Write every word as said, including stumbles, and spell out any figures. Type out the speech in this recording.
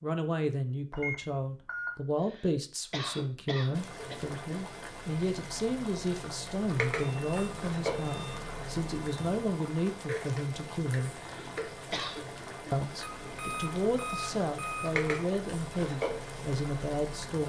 Run away then, you poor child. The wild beasts will soon kill her, thought he, and yet it seemed as if a stone had been rolled from his heart, since it was no longer needful for him to kill her. But toward the south they were red and heavy, as in a bad storm.